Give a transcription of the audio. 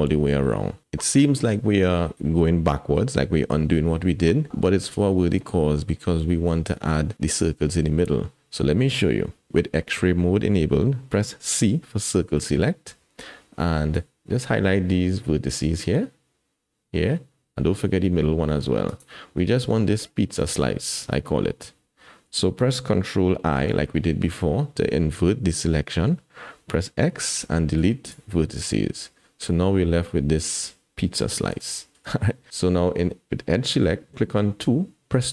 all the way around. It seems like we are going backwards, like we're undoing what we did, but it's for a worthy cause because we want to add the circles in the middle. So let me show you. With X-ray mode enabled, press C for circle select and just highlight these vertices here, and don't forget the middle one as well. We just want this pizza slice, I call it. So press Ctrl I like we did before to invert the selection. Press X and delete vertices. So now we're left with this pizza slice. So now with edge select, click on 2, press